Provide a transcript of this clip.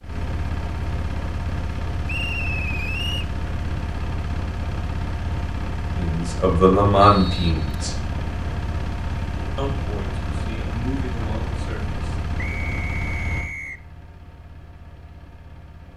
Of the Lamantines. Help points were seen moving along the surface.